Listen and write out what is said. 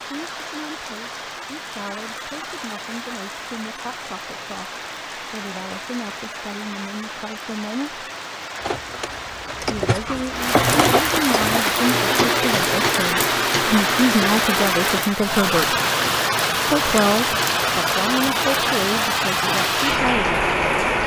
Please put them on toast, eat salads, toasted muffins, and ice cream with hot chocolate sauce. Ordered Allison after studying the menu card for a moment. We resolutely changed in mind the things that she should have said, and refused now together to think of Herbert. So 12, but long enough for 2 because we got too tired.